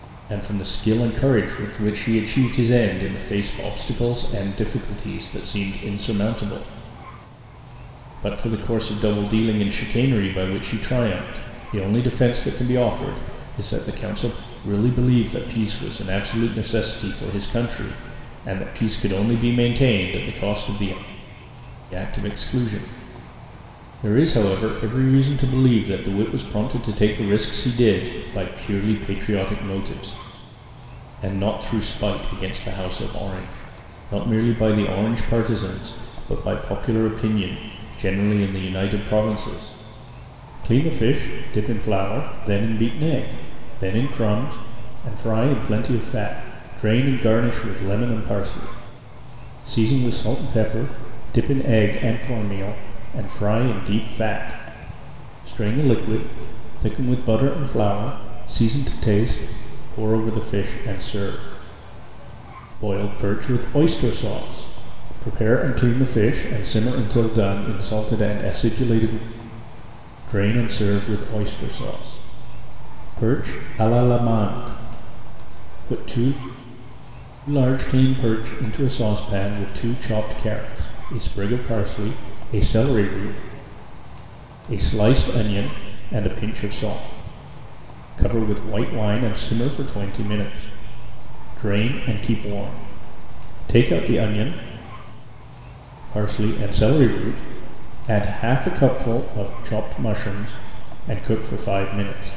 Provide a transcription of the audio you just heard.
and from the skill and courage with which he achieved his end in the face of obstacles and difficulties that seemed insurmountable. But for the course of double-dealing and chicanery by which he triumphed, the only defense that can be offered is that the Council really believed that peace was an absolute necessity for his country, and that peace could only be maintained at the cost of the act of exclusion. There is, however, every reason to believe that De Witt was prompted to take the risks he did by purely patriotic motives, and not through spite against the House of Orange, not merely by the Orange partisans, but by popular opinion, generally in the United Provinces. Clean the fish, dip in flour, then in beaten egg, then in crumbs, and fry in plenty of fat. Drain and garnish with lemon and parsley. Season with salt and pepper, dip in egg and cornmeal, and fry in deep fat. Strain the liquid, thicken with butter and flour, season to taste, pour over the fish and serve. Boiled perch with oyster sauce. Prepare and clean the fish and simmer until done in salted and acidulated. Drain and serve with oyster sauce. Perch à la lamande. Put 2 large clean perch into a saucepan with 2 chopped carrots, a sprig of parsley, a celery root, a sliced onion, and a pinch of salt. Cover with white wine and simmer for 20 minutes. Drain and keep warm. Take out the onion, parsley, and celery root, add half a cupful of chopped mushrooms, and cook for 5 minutes.